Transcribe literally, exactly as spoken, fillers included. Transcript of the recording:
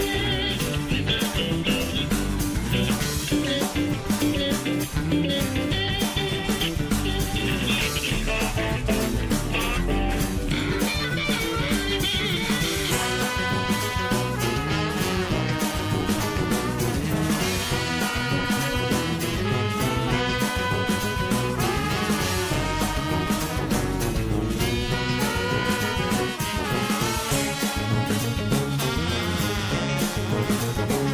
(no speech)